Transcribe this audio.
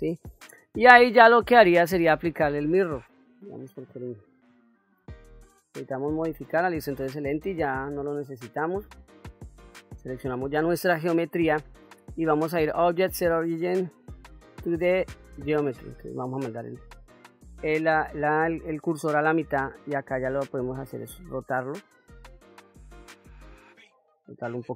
¿sí? Y ahí ya lo que haría sería aplicarle el mirror. Vamos por necesitamos modificar, listo, entonces el Entity ya no lo necesitamos. Seleccionamos ya nuestra geometría y vamos a ir a Object Set Origin to the Geometry. Entonces vamos a mandar el cursor a la mitad y acá ya lo podemos hacer, es rotarlo un poco.